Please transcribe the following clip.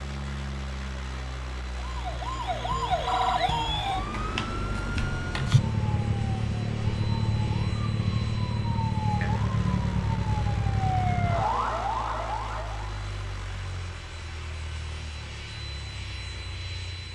(no speech)